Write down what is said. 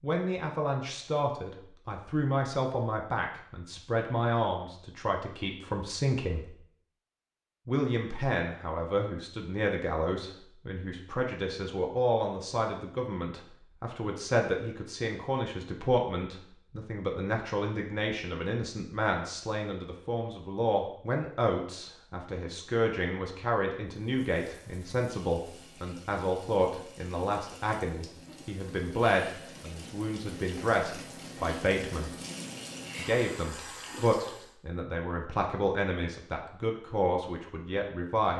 When the avalanche started, I threw myself on my back and spread my arms to try to keep from sinking. William Penn, however, who stood near the gallows, and whose prejudices were all on the side of the government, afterwards said that he could see in Cornish's deportment nothing but the natural indignation of an innocent man slain under the forms of law. When Oates, after his scourging, was carried into Newgate insensible, and, as all thought, in the last agony, he had been bled, and his wounds had been dressed by Bateman. He gave them, but in that they were implacable enemies of that good cause which would yet revive